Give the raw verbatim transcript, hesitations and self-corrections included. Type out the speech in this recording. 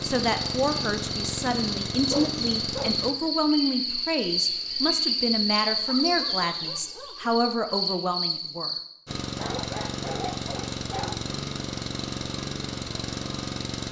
so that for her to be suddenly, intimately, and overwhelmingly praised must have been a matter for mere gladness, however overwhelming it were.